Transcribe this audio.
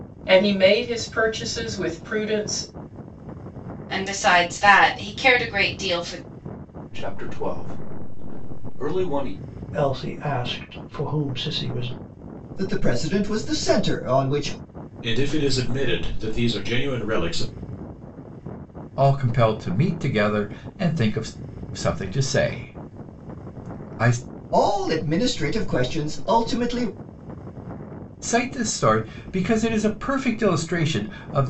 And he made his purchases with prudence. And besides that, he cared a great deal for... Chapter 12. Early one evening, Elsie asked for whom Sissy was... That the president was the center on which... And if it is admitted that these are genuine relics of... All compelled to meet together and think of something to say. All administrative questions ultimately... Cite this story because it is a perfect illustration of